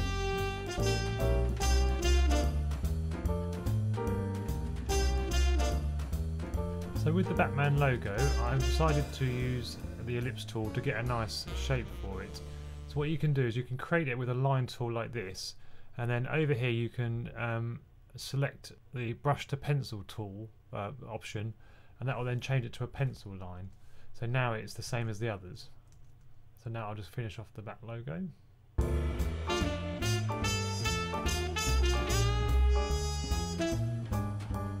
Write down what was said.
So with the Batman logo, I've decided to use the ellipse tool to get a nice shape for it. So what you can do is you can create it with a line tool like this, and then over here you can select the brush to pencil tool option, and that will then change it to a pencil line. So now it's the same as the others. So now I'll just finish off the Bat logo.